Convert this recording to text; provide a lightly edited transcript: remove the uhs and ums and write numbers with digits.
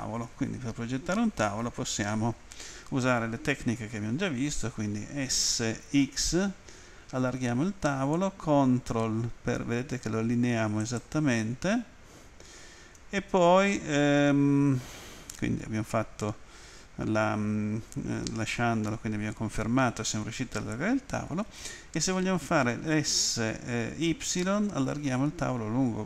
Quindi per progettare un tavolo possiamo usare le tecniche che abbiamo già visto, quindi SX, allarghiamo il tavolo, CTRL, vedete che lo allineiamo esattamente, e poi quindi abbiamo fatto lasciandolo, quindi abbiamo confermato, siamo riusciti ad allargare il tavolo, e se vogliamo fare SY allarghiamo il tavolo lungo